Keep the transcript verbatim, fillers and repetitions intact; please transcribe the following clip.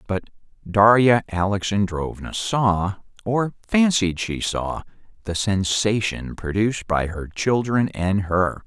but Darya Alexandrovna saw, or fancied she saw, the sensation produced by her children and her.